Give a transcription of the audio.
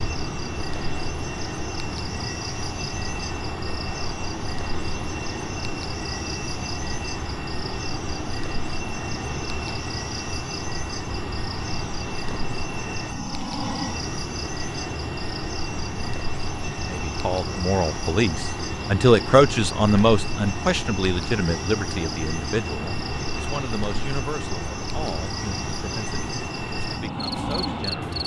Called moral police, until it encroaches on the most unquestionably legitimate liberty of the individual, is one of the most universal of all human propensities, which can become so degenerate